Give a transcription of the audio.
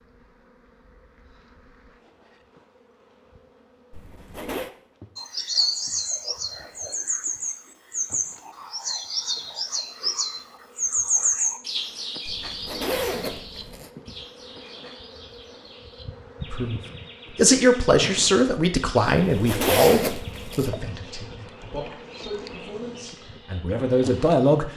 Is it your pleasure, sir, that we decline and we fall with a vanity? Well, and wherever there is a dialogue,